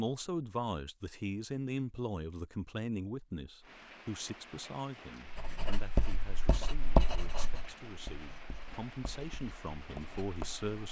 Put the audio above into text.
also advised that he is in the employ of the complaining witness who sits beside him, and that he has received or expects to receive compensation from him for his services.